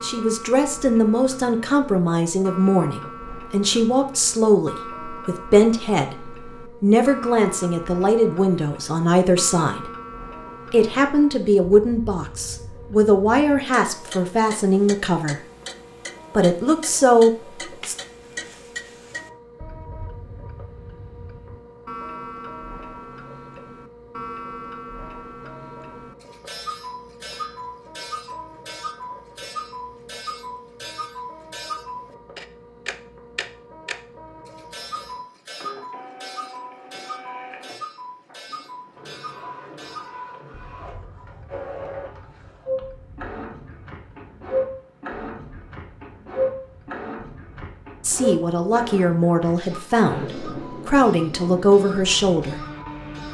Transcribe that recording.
She was dressed in the most uncompromising of mourning, and she walked slowly, with bent head, never glancing at the lighted windows on either side. It happened to be a wooden box, with a wire hasp for fastening the cover. But it looked so... see what a luckier mortal had found, crowding to look over her shoulder.